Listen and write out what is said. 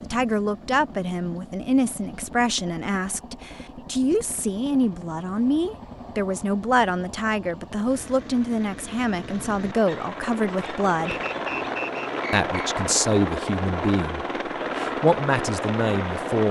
The tiger looked up at him with an innocent expression and asked, "Do you see any blood on me?" There was no blood on the tiger, but the host looked into the next hammock and saw the goat all covered with blood. That which can save a human being. What matters the name, the form,